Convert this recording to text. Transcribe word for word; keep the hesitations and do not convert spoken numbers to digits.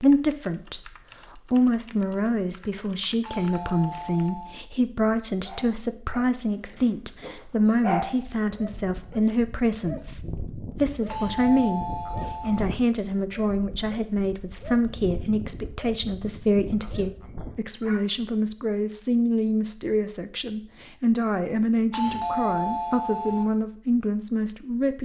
indifferent, almost morose before she came upon the scene. He brightened to a surprising extent the moment he found himself in her presence. "This is what I mean," and I handed him a drawing which I had made with some care in expectation of this very interview. "Explanation for Miss Gray's seemingly mysterious action, and I am an agent of crime other than one of England's most reputable